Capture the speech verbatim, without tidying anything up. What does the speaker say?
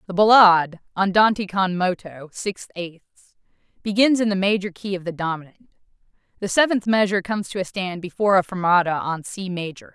The Ballade, Andante con moto, sixth eighths, begins in the major key of the dominant. The seventh measure comes to a stand before a fermata on C major.